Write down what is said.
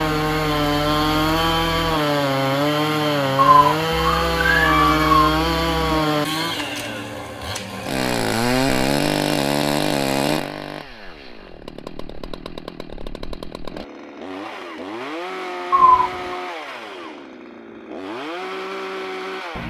(no speech)